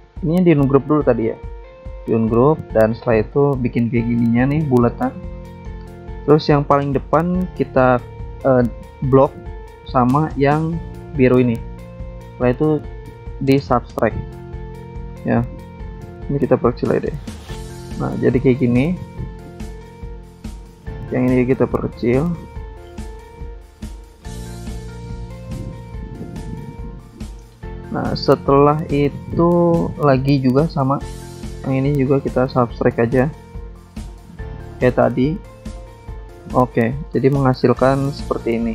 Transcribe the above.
Ini di ungroup dulu tadi ya, di ungroup, dan setelah itu bikin kayak gininya nih bulatan. Terus yang paling depan kita blok sama yang biru ini. Setelah itu di subtract ya, ini kita perkecil aja deh. Nah jadi kayak gini, yang ini kita perkecil. Nah setelah itu lagi juga sama yang ini juga kita subtract aja kayak tadi. Oke, jadi menghasilkan seperti ini.